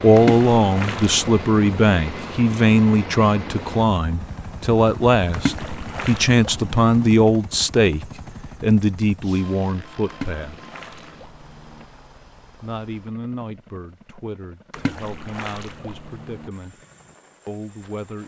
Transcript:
All along the slippery bank he vainly tried to climb, till at last he chanced upon the old stake and the deeply worn footpath. Not even a night bird twittered to help him out of his predicament. Old weather